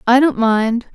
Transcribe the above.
I don't mind.